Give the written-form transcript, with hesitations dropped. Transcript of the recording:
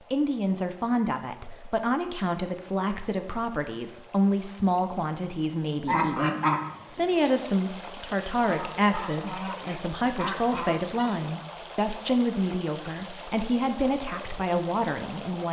Indians are fond of it, but on account of its laxative properties, only small quantities may be eaten. Then he added some tartaric acid and some hypersulfate of lime. Bestgen was mediocre, and he had been attacked by a watering in one